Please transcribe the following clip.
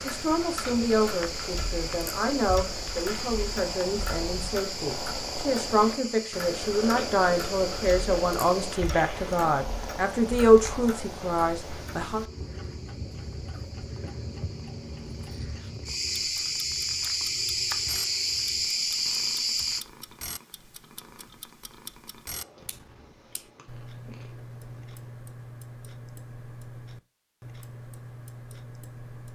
This storm will soon be over, Gertrude, and I know that we shall reach our journey's end in safety. She has strong conviction that she will not die until her prayers have won Augustine back to God. After thee, O truth, he cries, my heart...